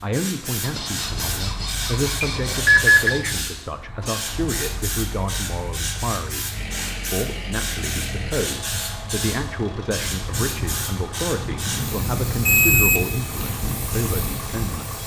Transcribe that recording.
I only point out these phenomena as a subject of speculation to such as are curious with regard to moral inquiries, for naturally we suppose that the actual possession of riches and authority will have a considerable influence over these sentiments.